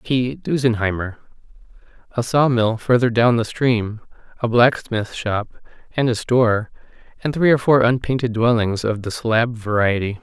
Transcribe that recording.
He, Dusenheimer. A sawmill further down the stream, a blacksmith shop, and a store, and 3 or 4 unpainted dwellings of the slab variety.